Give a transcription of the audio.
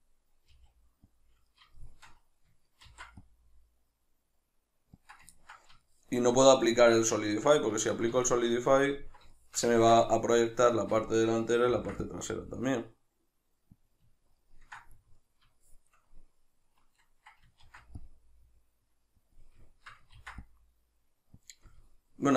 Y no puedo aplicar el Solidify, porque si aplico el Solidify se me va a proyectar la parte delantera y la parte trasera también.